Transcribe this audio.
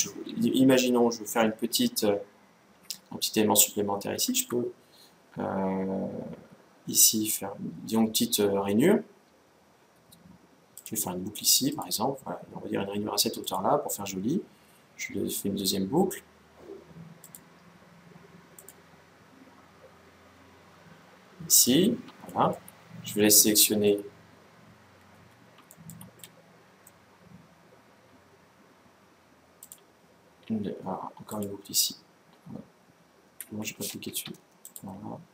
imaginons, je veux faire un petit élément supplémentaire ici, je peux ici faire disons, une petite rainure. Je vais faire une boucle ici, par exemple. Voilà, on va dire une rainure à cette hauteur-là pour faire joli. Je fais une deuxième boucle. Ici, voilà. Je vais sélectionner encore une boucle ici. Non, je ne vais pas cliquer dessus. Voilà.